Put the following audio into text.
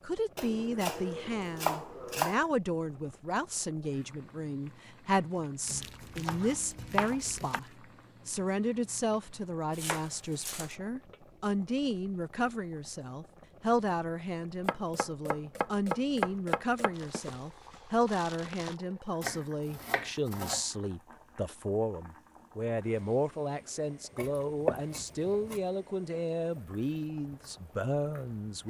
Could it be that the hand, now adorned with Ralph's engagement ring, had once, in this very spot, surrendered itself to the riding master's pressure? Undine, recovering herself, held out her hand impulsively. Actions sleep the forum, where the immortal accents glow, and still the eloquent air breathes, burns with